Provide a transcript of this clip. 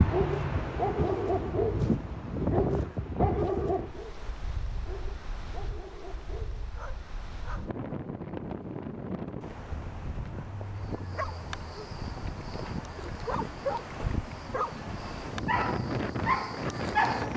(no speech)